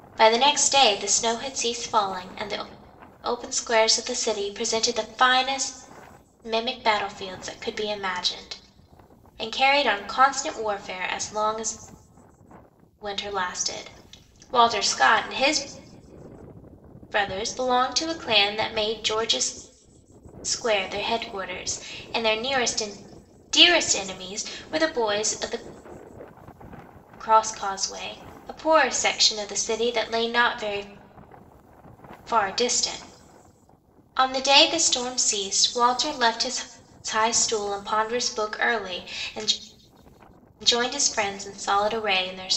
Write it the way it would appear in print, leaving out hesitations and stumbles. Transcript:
By the next day the snow had ceased falling, and the open squares of the city presented the finest mimic battlefields that could be imagined, and carried on constant warfare as long as winter lasted. Walter Scott and his brothers belonged to a clan that made George's Square their headquarters, and their nearest and dearest enemies were the boys of the Cross Causeway, a poorer section of the city that lay not very far distant. On the day the storm ceased, Walter left his high stool and ponderous book early, and joined his friends in solid array in their